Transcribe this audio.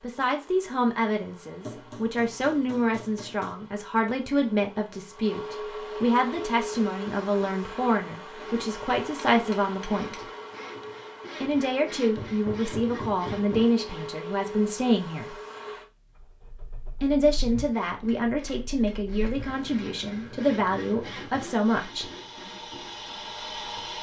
Besides these home evidences, which are so numerous and strong as hardly to admit of dispute, we have the testimony of a learned foreigner, which is quite decisive on the point. In a day or two you will receive a call from the Danish painter who has been staying here. In addition to that we undertake to make a yearly contribution to the value of so much.